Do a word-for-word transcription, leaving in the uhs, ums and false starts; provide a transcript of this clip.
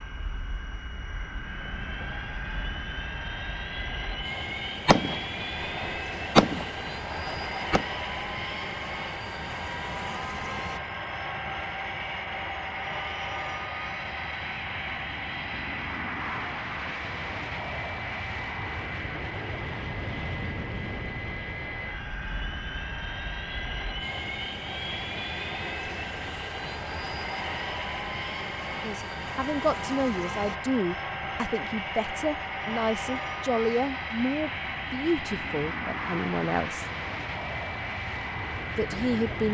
Because having got to know you as I do, I think you better, nicer, jollier, more beautiful than anyone else. That he had been